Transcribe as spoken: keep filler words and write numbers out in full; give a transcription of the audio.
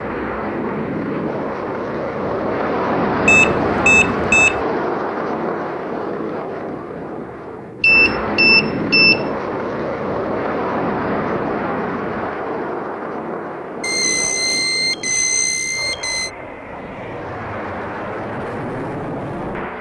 (no speech)